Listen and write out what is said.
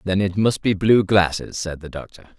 "Then it must be blue glasses," said the doctor.